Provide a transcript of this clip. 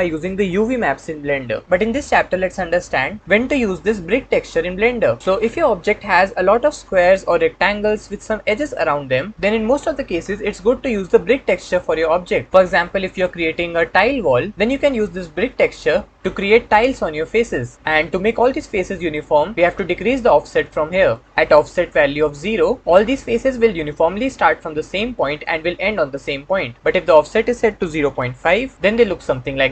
using the UV maps in Blender. But in this chapter, let's understand when to use this brick texture in Blender. So if your object has a lot of squares or rectangles with some edges around them, then in most of the cases it's good to use the brick texture for your object. For example, if you're creating a tile wall, then you can use this brick texture to create tiles on your faces. And to make all these faces uniform, we have to decrease the offset from here. At offset value of 0, all these faces will uniformly start from the same point and will end on the same point. But if the offset is set to 0.5, then they look something like